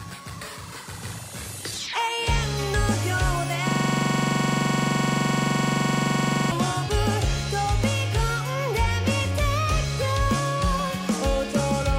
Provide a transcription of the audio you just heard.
(no speech)